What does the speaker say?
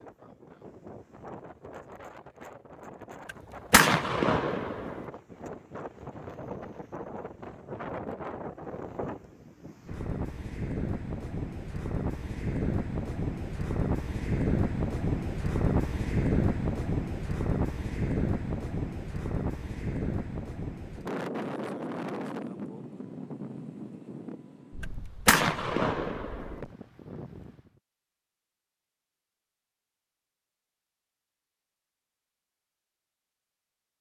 (no speech)